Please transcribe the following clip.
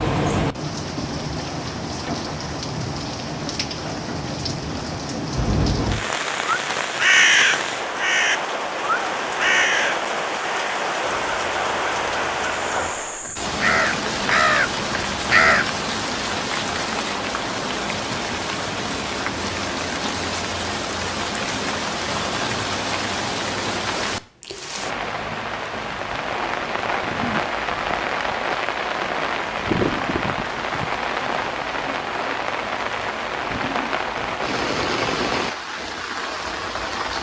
(no speech)